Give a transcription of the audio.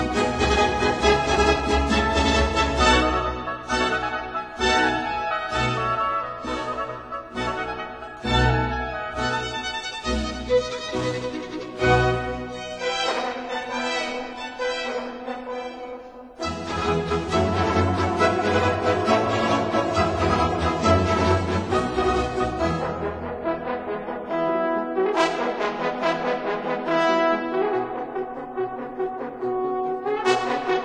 (no speech)